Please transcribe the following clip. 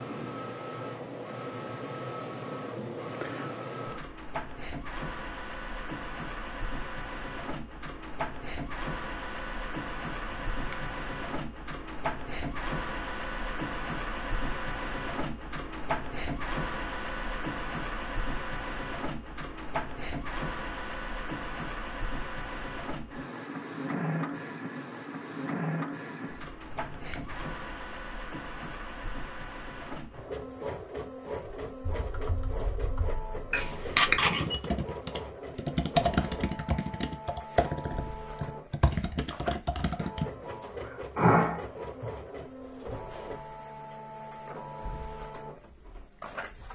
(no speech)